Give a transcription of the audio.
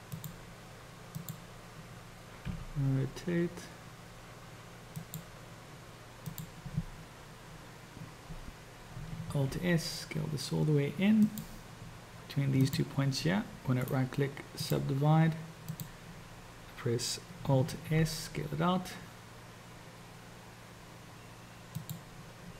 rotate. Alt S, scale this all the way in between these 2 points here. I'm going to right click, subdivide, press Alt S, scale it out.